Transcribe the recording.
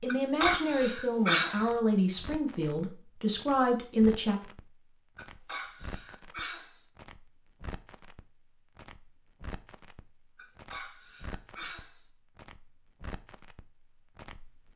In the imaginary film of Our Lady Springfield, described in the chapter